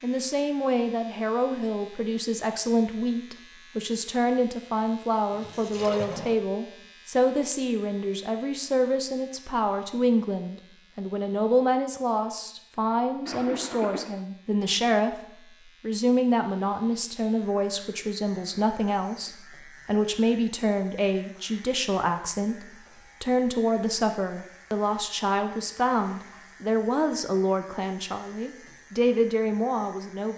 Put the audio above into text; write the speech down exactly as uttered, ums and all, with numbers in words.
In the same way that Harrow Hill produces excellent wheat, which is turned into fine flour for the royal table, so the sea renders every service in its power to England, and when a nobleman is lost, finds and restores him. Then the sheriff, resuming that monotonous tone of voice which resembles nothing else, and which may be termed a judicial accent, turned toward the sufferer. The lost child was found. There was a Lord Clancharlie. David Dirry Moir was no